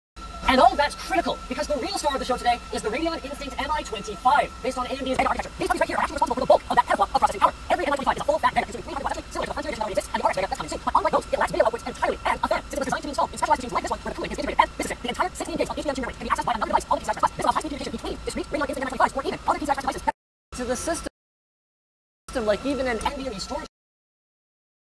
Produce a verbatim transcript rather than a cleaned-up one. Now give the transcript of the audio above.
And all of that's critical, because the real star of the show today is the Radeon Instinct M I twenty-five, based on A M D's architecture. These puppies right here are actually responsible for the bulk of that petaflop of processing power. Every M I twenty-five is a full fat Vega consuming three hundred watts, actually similar to the Frontier edition that already exists, and the R X Vega that's coming soon. But unlike those, it lacks video outputs entirely, and a fan, since it was designed to be installed in specialized machines like this one, where the cooling is integrated. And this is it. The entire sixteen gigs of H B M two memory can be accessed by another device on the P C I Express. This allows high-speed communication between discrete Radeon Instinct M I twenty-fives or even other P C I Express devices. To the system, like even an NVMe storage